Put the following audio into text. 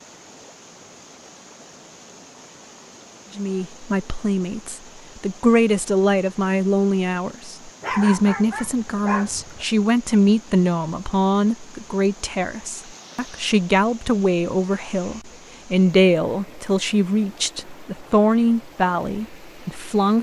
Me, my playmates, the greatest delight of my lonely hours. In these magnificent garments, she went to meet the gnome upon the great terrace. She galloped away over hill and dale till she reached the thorny valley and flung